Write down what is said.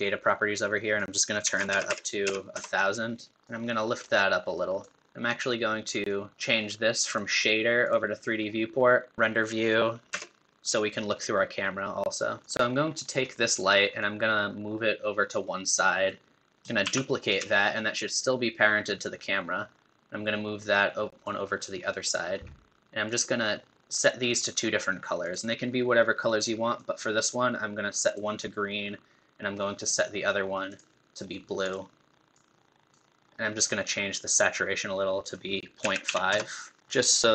data properties over here, and I'm just going to turn that up to 1000, and I'm going to lift that up a little. I'm actually going to change this from shader over to 3D viewport, render view, so we can look through our camera also. So I'm going to take this light and I'm going to move it over to one side. I'm going to duplicate that, and that should still be parented to the camera. I'm going to move that one over to the other side. And I'm just going to set these to 2 different colors, and they can be whatever colors you want, but for this one I'm going to set one to green, and I'm going to set the other one to be blue. And I'm just going to change the saturation a little to be 0.5, just so